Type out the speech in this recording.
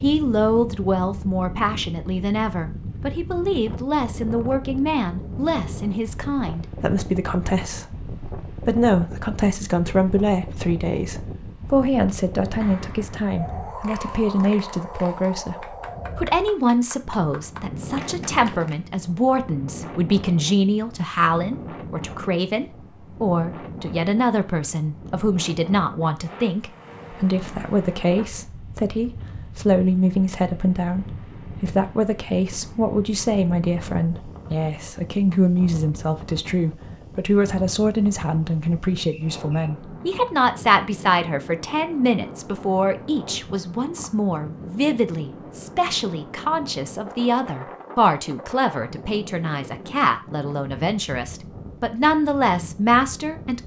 He loathed wealth more passionately than ever, but he believed less in the working man, less in his kind. That must be the Comtesse. But no, the Comtesse has gone to Rambouillet for 3 days. Before he answered, D'Artagnan took his time, and that appeared an age to the poor grocer. Could anyone suppose that such a temperament as Wharton's would be congenial to Hallin, or to Craven, or to yet another person of whom she did not want to think? And if that were the case, said he, slowly moving his head up and down, if that were the case, what would you say, my dear friend? Yes, a king who amuses himself, it is true, but who has had a sword in his hand and can appreciate useful men. He had not sat beside her for 10 minutes before each was once more vividly, specially conscious of the other. Far too clever to patronize a cat, let alone a venturist, but none the less master and